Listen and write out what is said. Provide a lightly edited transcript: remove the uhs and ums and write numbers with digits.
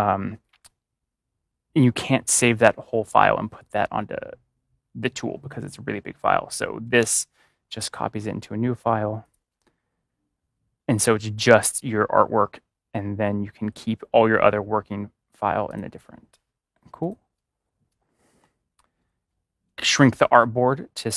you can't save that whole file and put that onto the tool because it's a really big file. So this just copies it into a new file. And so it's just your artwork, and then you can keep all your other working file in a different. Cool. Shrink the artboard to